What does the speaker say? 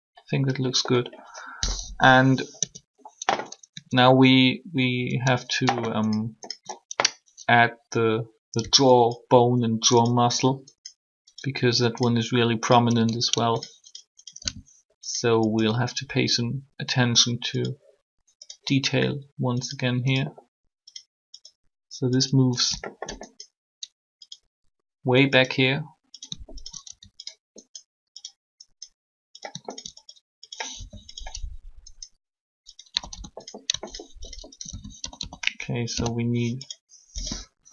I think that looks good. And now we have to add the jaw bone and jaw muscle, because that one is really prominent as well. So we'll have to pay some attention to detail once again here. So this moves way back here. Okay, so we need